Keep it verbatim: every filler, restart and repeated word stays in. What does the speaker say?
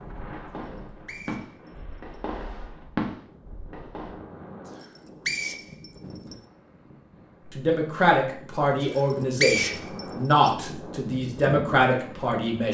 To Democratic Party organization, not to these Democratic Party measures.